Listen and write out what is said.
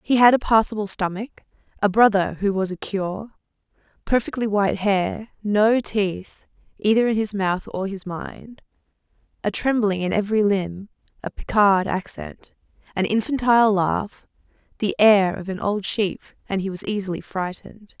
He had a passable stomach, a brother who was a cure, perfectly white hair, no teeth, either in his mouth or his mind, a trembling in every limb, a Picard accent, an infantile laugh, the air of an old sheep, and he was easily frightened.